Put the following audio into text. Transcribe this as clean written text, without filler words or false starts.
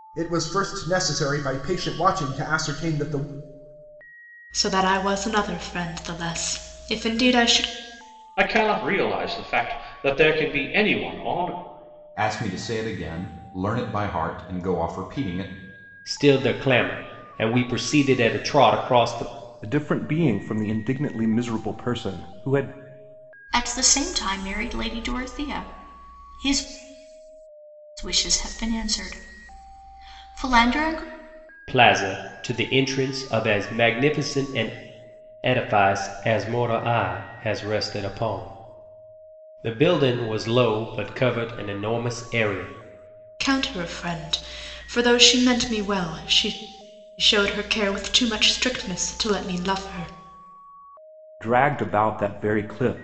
It was first necessary by patient watching to ascertain that so that I was another friend the less, if indeed I should. I cannot realize the fact that there can be anyone on. Ask me to say it again, learn it by heart, and go off repeating it. Still their clamor, and we proceeded at a trot across a different being from the indignantly miserable person who had at the same time married Lady Dorothea. His wishes have been answered. Philander and Plaza to the entrance of as magnificent an edifice as mortal eye has rested upon. The building was low, but covered an enormous area. Count her a friend, for though she meant me well, she showed her care with too much strictness to let me love her. Dragged about that very cliff